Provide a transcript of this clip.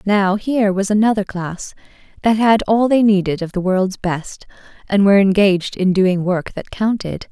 Now here was another class that had all they needed of the world's best and were engaged in doing work that counted.